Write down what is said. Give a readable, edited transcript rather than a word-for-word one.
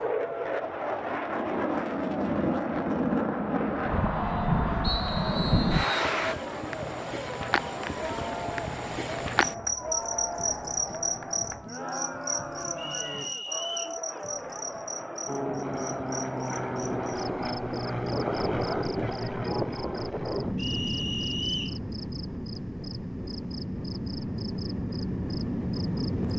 (no speech)